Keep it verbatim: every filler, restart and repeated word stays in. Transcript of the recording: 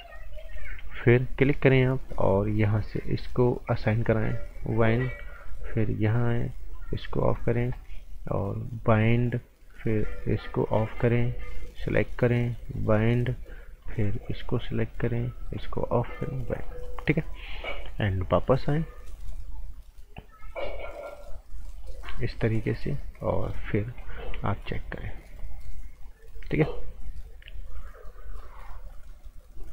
फिर क्लिक करें आप और यहाँ से इसको असाइन कराएं वाइन, फिर यहाँ आए, इसको ऑफ करें और बाइंड, फिर इसको ऑफ करें, सेलेक्ट करें बाइंड, फिर इसको सिलेक्ट करें, इसको ऑफ करें बाइंड, ठीक है। एंड वापस आए इस तरीके से और फिर आप चेक करें, ठीक है।